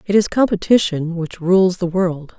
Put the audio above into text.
It is competition which rules the world.